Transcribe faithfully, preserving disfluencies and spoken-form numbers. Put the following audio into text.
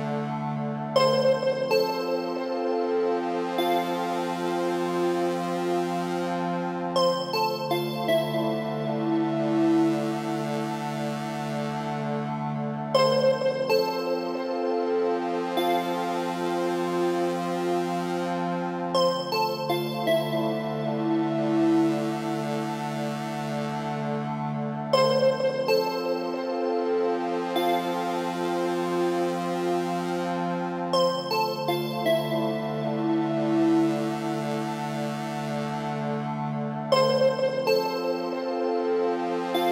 (no speech)